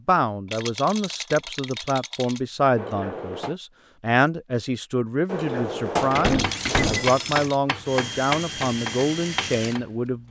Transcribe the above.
bound, I was on the steps of the platform beside Don Cursis, and, as he stood riveted with surprise, I brought my long sword down upon the golden chain that would have